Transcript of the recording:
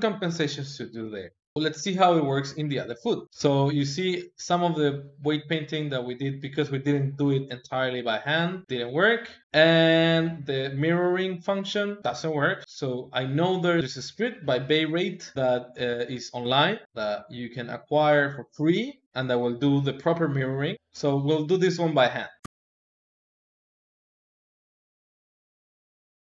compensations to do there. Let's see how it works in the other foot. So you see some of the weight painting that we did because we didn't do it entirely by hand, didn't work. And the mirroring function doesn't work. So I know there's a script by Bayrate that is online that you can acquire for free and that will do the proper mirroring. So we'll do this one by hand.